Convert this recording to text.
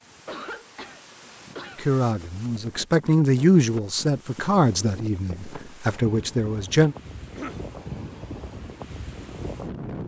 Kuragin was expecting the usual set for cards that evening, after which there was